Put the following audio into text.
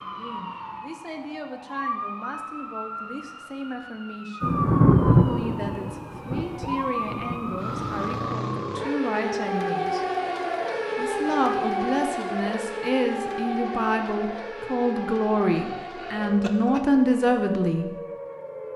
This idea of a triangle must involve this same affirmation. We believe that its 3 interior angles are equal to 2 right angles. This love of blessedness is, in the Bible, called glory, and not undeservedly.